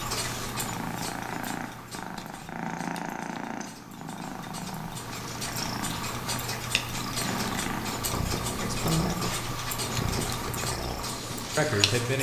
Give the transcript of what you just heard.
Records have been